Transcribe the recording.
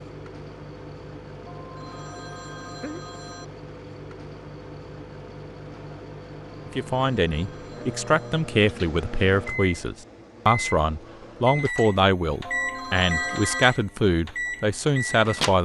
If you find any, extract them carefully with a pair of tweezers. Grass run long before they will, and with scattered food, they soon satisfy